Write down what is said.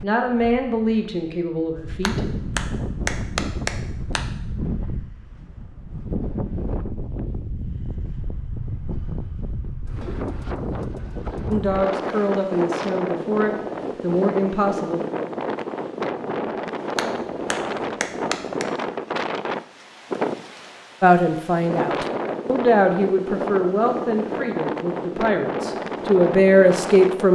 Not a man believed him capable of defeat. The dogs curled up in the snow before it, the more impossible. About and find out. No doubt he would prefer wealth and freedom with the pirates to a bear escaped from